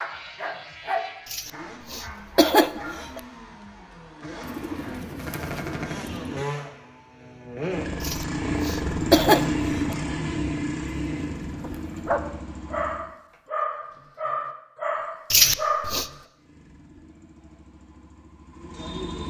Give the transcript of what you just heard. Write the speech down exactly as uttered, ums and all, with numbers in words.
(no speech)